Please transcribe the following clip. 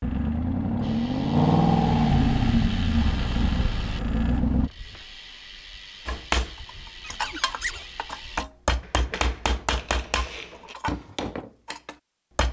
(no speech)